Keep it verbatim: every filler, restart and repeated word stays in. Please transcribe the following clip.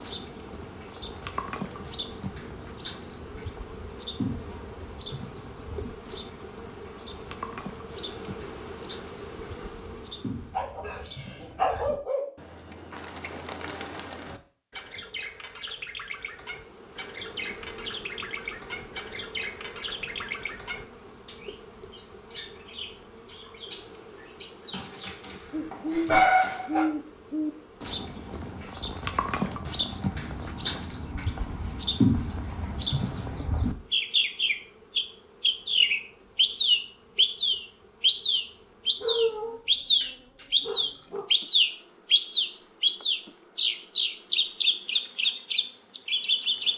(no speech)